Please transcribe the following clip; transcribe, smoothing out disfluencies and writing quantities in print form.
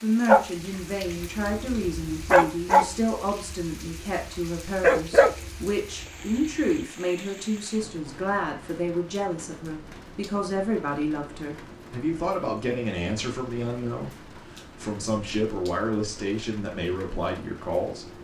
The merchant in vain tried to reason with Phebe, who still obstinately kept to her purpose, which, in truth, made her two sisters glad, for they were jealous of her, because everybody loved her. Have you thought about getting an answer from the unknown? From some ship or wireless station that may reply to your calls?